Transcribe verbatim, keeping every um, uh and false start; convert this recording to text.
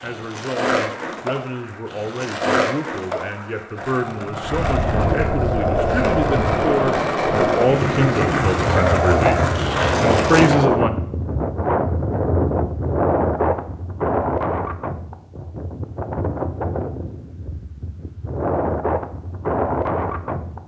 As a result, revenues were already quadrupled, and yet the burden was so much more equitably distributed than before that all the kingdoms felt the sense of relief. All praises of one.